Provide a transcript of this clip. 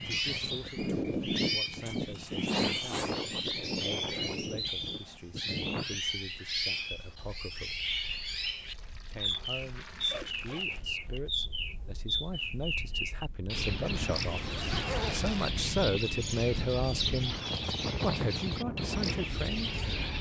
Is this sort of talk what Sancho says to Nathaniel, may the translator of history say he considered this chapter apocryphal? Came home in such glee and spirits that his wife noticed his happiness and done shot off, so much so that it made her ask him, "What have you got, Sancho friend?"